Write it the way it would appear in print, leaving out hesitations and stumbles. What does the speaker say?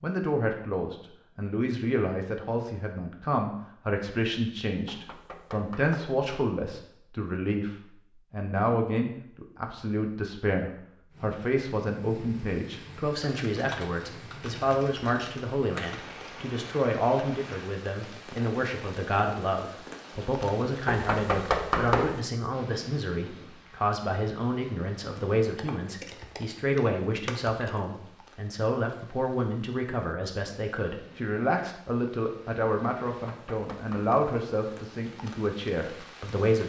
When the door had closed and Louise realized that Halsey had not come, her expression changed from tense watchfulness to relief, and now again to absolute despair. Her face was an open page. 12 centuries afterwards, his followers marched to the Holy Land to destroy all who differed with them in the worship of the God of Love. Popopo was a kind-hearted youth, but on witnessing all this misery, caused by his own ignorance of the ways of humans, he straightway wished himself at home, and so left the poor women to recover as best they could. She relaxed a little at our matter-of-fact tone and allowed herself to sink into a chair. Of the ways of